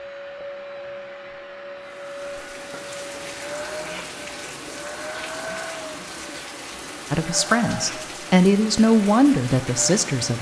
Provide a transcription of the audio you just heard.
Of his friends, and it is no wonder that the sisters of